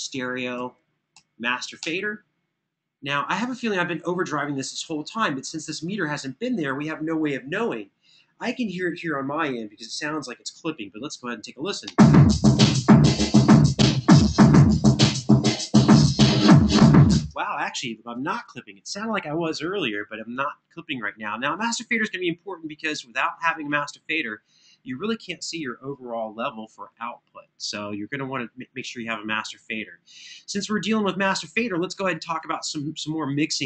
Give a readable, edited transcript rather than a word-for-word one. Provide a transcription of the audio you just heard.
stereo master fader. Now, I have a feeling I've been overdriving this whole time, but since this meter hasn't been there, we have no way of knowing. I can hear it here on my end because it sounds like it's clipping, but let's go ahead and take a listen. Wow, actually, I'm not clipping. It sounded like I was earlier, but I'm not clipping right now. Now, a master fader is going to be important because without having a master fader, you really can't see your overall level for output. So you're going to want to make sure you have a master fader. Since we're dealing with master fader, let's go ahead and talk about some more mixing